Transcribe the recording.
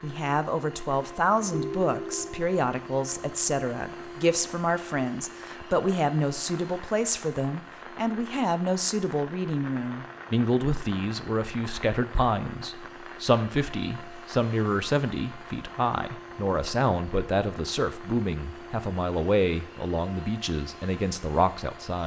We have over 12,000 books, periodicals, etc., gifts from our friends, but we have no suitable place for them, and we have no suitable reading room. Mingled with these were a few scattered pines, some 50, some nearer 70 feet high, nor a sound but that of the surf booming half a mile away along the beaches and against the rocks outside.